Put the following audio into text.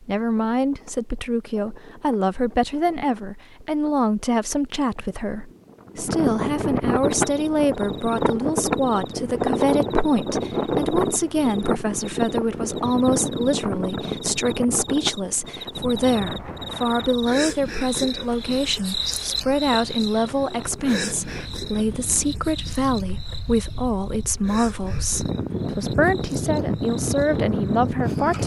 "Never mind," said Petruchio. "I love her better than ever, and long to have some chat with her." Still half an hour's steady labor brought the little squad to the coveted point, and once again Professor Featherwit was almost literally stricken speechless, for there, far below their present location, spread out in level expanse, lay the secret valley with all its marvels. "'Twas burnt," he said, "and ill-served, and he loved her far